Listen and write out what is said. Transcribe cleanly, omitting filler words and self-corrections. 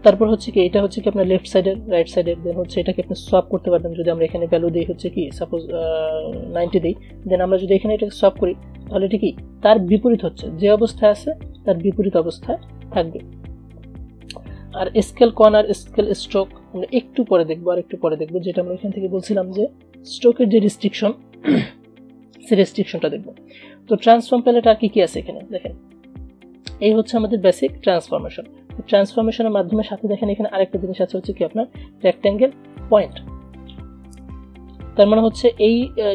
তারপর হচ্ছে কি এটা হচ্ছে কি আপনার লেফট সাইডের রাইট সাইডের দেন হচ্ছে এটাকে আপনি সোয়াপ করতে পারবেন যদি আমরা এখানে ভ্যালু দেই হচ্ছে কি সাপোজ 90 দেই দেন আমরা যদি এখানে এটাকে সোয়াপ করি তাহলে এটা কি তার বিপরীত হচ্ছে যে অবস্থায় আছে তার বিপরীত অবস্থায় থাকবে আর স্কেল কর্নার স্কেল স্ট্রোক আমরা একটু পরে দেখব যেটা আমরা এখান থেকে বলছিলাম যে স্ট্রোকের যে রেস্ট্রিকশন সেই রেস্ট্রিকশনটা দেখব তো ট্রান্সফর্ম প্যালেট আর কি আছে এখানে দেখেন এই হচ্ছে আমাদের বেসিক ট্রান্সফরমেশন ট্রান্সফরমেশনের মাধ্যমে সাথে দেখেন এখানে আরেকটা জিনিস আছে হচ্ছে কি আপনার রেক্ট্যাঙ্গেল পয়েন্ট তার মানে হচ্ছে এই